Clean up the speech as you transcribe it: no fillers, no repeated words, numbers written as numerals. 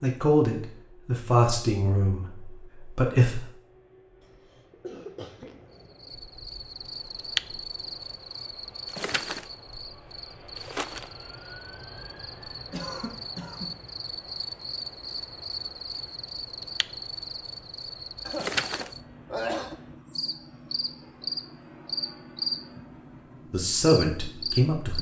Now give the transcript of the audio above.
They called it the fasting room. But if the servant came up to